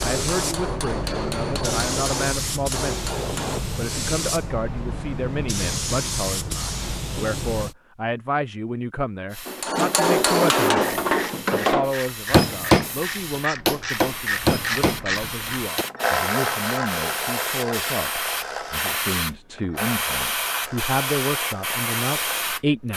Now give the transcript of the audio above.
I have heard you whispering to one another that I am not a man of small dimensions, but if you come to Utgard, you will see there many men, much taller than I. Wherefore, I advise you, when you come there, not to make too much of it. For the followers of Utgard, Loki will not brook the boasting of such little fellows as you are. As a listen one note, he tore us up, as it seemed too intense. We have their workshop and are not 8 now.